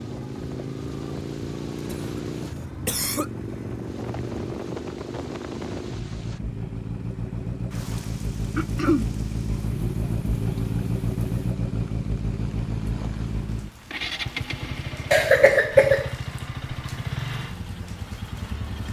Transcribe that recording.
(no speech)